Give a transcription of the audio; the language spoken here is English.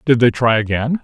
Did they try again?